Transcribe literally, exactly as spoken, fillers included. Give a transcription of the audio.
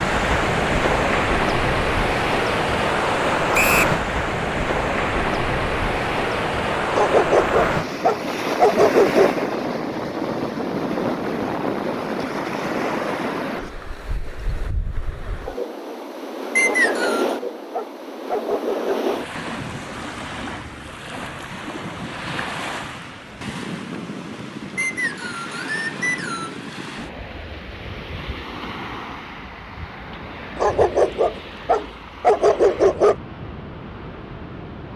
(no speech)